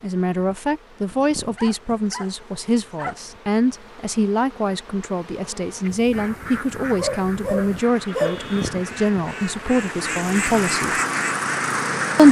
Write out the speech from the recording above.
As a matter of fact, the voice of these provinces was his voice, and, as he likewise controlled the estates in Zeeland, he could always count upon a majority vote in the States General in support of his foreign policy.